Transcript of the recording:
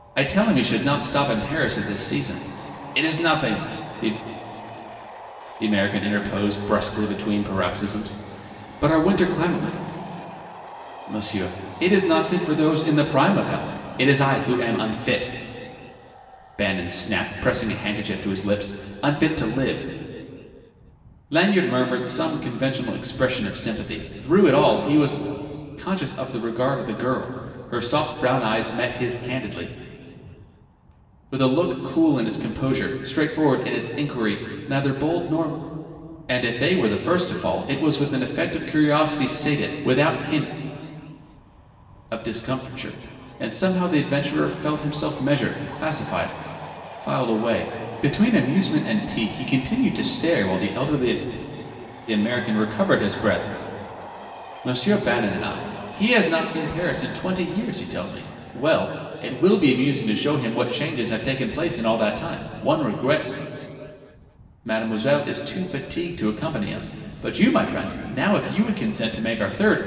I tell him he should not stop in Paris at this season. It is nothing, the American interposed brusquely between paroxysms. But our winter climate, Monsieur, it is not fit for those in the prime of health. It is I who am unfit. Bandon snapped, pressing a handkerchief to his lips. Unfit to live. Lanyard murmured some conventional expression of sympathy. Through it all, he was conscious of the regard of the girl. Her soft brown eyes met his candidly. With a look cool in its composure, straightforward in its inquiry, neither bold nor... And if they were the first to fall, it was with an effect of curiosity sated, without hint of discomfiture. And somehow the adventurer felt himself measured, classified, filed away. Between amusement and pique, he continued to stare while the elderly American recovered his breath. Monsieur Bandon and I, he has not seen Paris in 20 years, he tells me. Well, it will be amusing to show him what changes have taken place in all that time. One regrets Mademoiselle is too fatigued to accompany us. But you, my friend, now if you would consent to make our third